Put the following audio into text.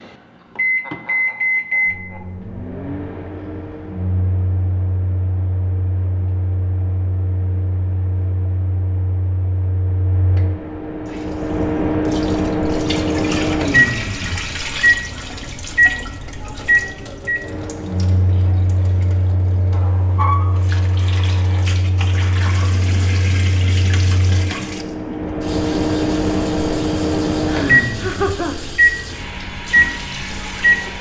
(no speech)